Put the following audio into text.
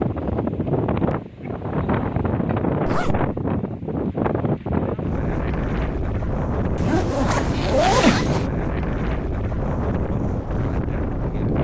(no speech)